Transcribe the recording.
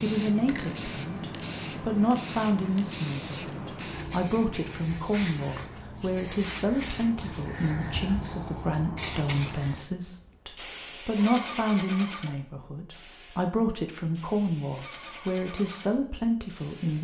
It is a native fruit, but not found in this neighbourhood. I brought it from Cornwall, where it is so plentiful in the chinks of the granite stone fences, but not found in this neighbourhood. I brought it from Cornwall, where it is so plentiful in